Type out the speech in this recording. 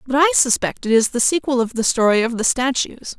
But I suspect it is the sequel of the story of the statues.